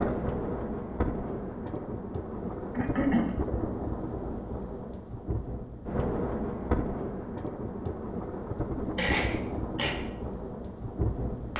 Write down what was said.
(no speech)